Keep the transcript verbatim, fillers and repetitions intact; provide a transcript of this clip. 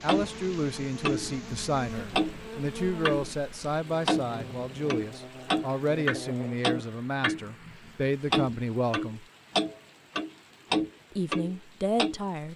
Alice drew Lucy into a seat beside her, and the two girls sat side by side while Julius, already assuming the airs of a master, bade the company welcome. Evening, dead tired,